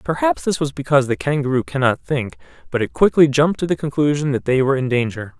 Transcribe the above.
Perhaps this was because the kangaroo cannot think, but it quickly jumped to the conclusion that they were in danger.